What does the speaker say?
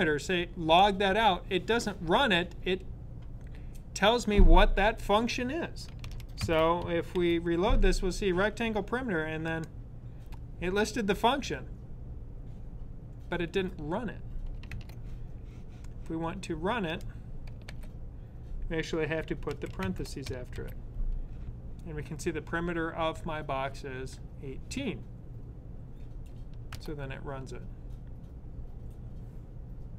or say log that out, it doesn't run it. It tells me what that function is. So if we reload this, we'll see rectangle perimeter, and then it listed the function, but it didn't run it. If we want to run it, we actually have to put the parentheses after it. And we can see the perimeter of my box is 18. So then it runs it.